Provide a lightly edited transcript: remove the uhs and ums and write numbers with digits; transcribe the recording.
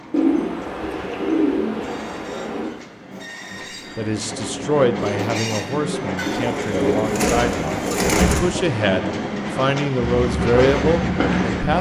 that is destroyed by having a horseman cantering along the sidewalk. I push ahead, finding the road's variable and